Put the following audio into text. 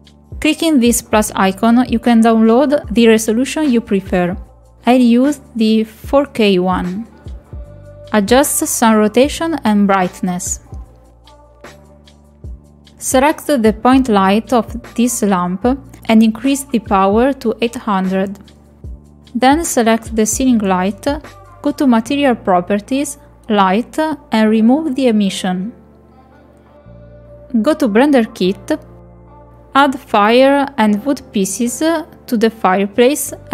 Clicking this plus icon, you can download the resolution you prefer. I'll use the 4K one. Adjust sun rotation and brightness. Select the point light of this lamp and increase the power to 800. Then select the ceiling light, go to Material Properties, Light and remove the emission. Go to Blender Kit, add fire and wood pieces to the fireplace